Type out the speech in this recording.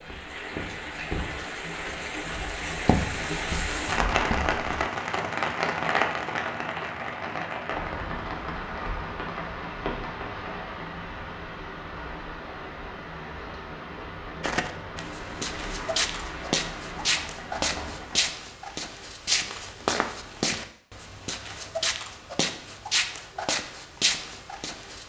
(no speech)